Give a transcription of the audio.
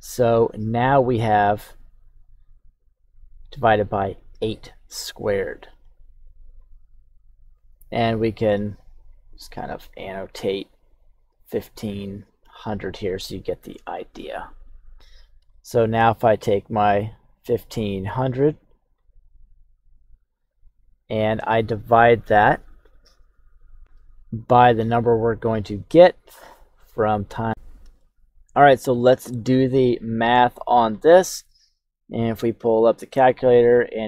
So now we have divided by 8 squared. And we can just kind of annotate 1500 here so you get the idea. So now if I take my 1500 and I divide that by the number we're going to get from time. Alright, so let's do the math on this. And if we pull up the calculator and